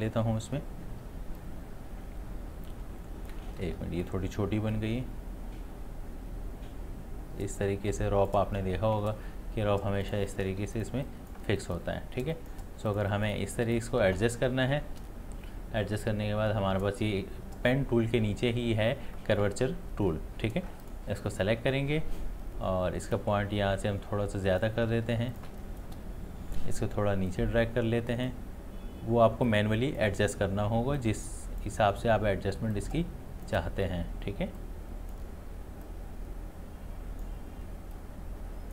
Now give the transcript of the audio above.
लेता हूँ इसमें। एक मिनट, ये थोड़ी छोटी बन गई है। इस तरीके से रॉप आपने देखा होगा कि रॉप हमेशा इस तरीके से इसमें फिक्स होता है, ठीक है। सो अगर हमें इस तरीके इसको एडजस्ट करना है, एडजस्ट करने के बाद हमारे पास ये पेन टूल के नीचे ही है कर्वेचर टूल, ठीक है। इसको सेलेक्ट करेंगे और इसका पॉइंट यहाँ से हम थोड़ा सा ज़्यादा कर देते हैं, इसको थोड़ा नीचे ड्रैग कर लेते हैं। वो आपको मैनुअली एडजस्ट करना होगा जिस हिसाब से आप एडजस्टमेंट इसकी चाहते हैं, ठीक है।